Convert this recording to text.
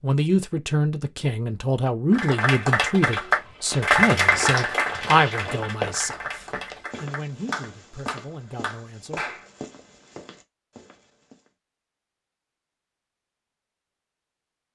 When the youth returned to the king and told how rudely he had been treated, Sir Kay said, "I will go myself." And when he greeted Percival and got no answer,